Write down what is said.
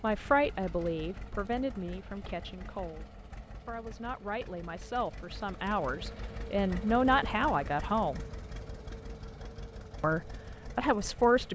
My fright, I believe, prevented me from catching cold, for I was not rightly myself for some hours, and know not how I got home. But I was forced